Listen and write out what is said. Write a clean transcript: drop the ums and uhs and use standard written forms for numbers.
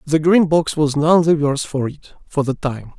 The green box was none the worse for it, for the time.